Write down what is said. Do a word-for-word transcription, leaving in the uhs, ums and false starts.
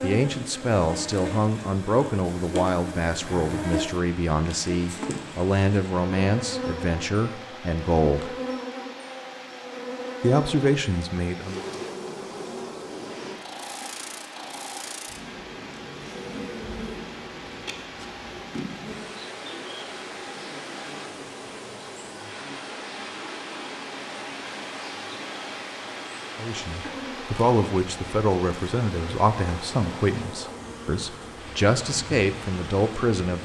The ancient spell still hung unbroken over the wild, vast world of mystery beyond the sea, a land of romance, adventure, and gold. The observations made on the with all of which the federal representatives ought to have some acquaintance. Just escaped from the dull prison of